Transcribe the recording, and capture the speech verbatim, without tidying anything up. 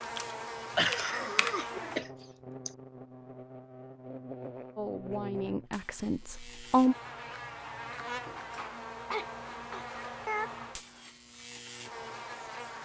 Oh, whining accents. Um.